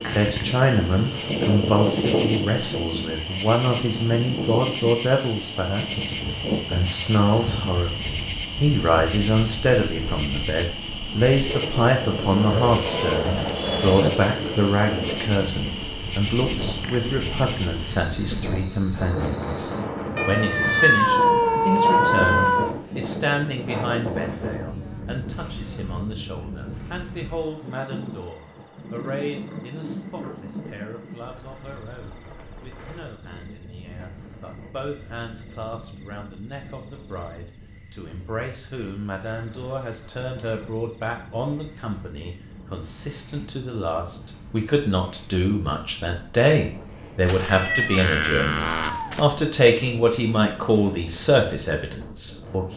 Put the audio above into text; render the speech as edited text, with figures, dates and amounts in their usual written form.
Said Chinaman, convulsively wrestles with one of his many gods or devils, perhaps, and snarls horribly. He rises unsteadily from the bed, lays the pipe upon the hearthstone, draws back the ragged curtain, and looks with repugnance at his three companions. When it is finished, he has returned, is standing behind Vendale, and touches him on the shoulder. And behold Madame Dor, arrayed in a spotless pair of gloves of her own, with no hand in the air, but both hands clasped round the neck of the bride, to embrace whom Madame Dor has turned her broad back on the company, consistent to the last. We could not do much that day. There would have to be an adjournment, after taking what he might call the surface evidence, or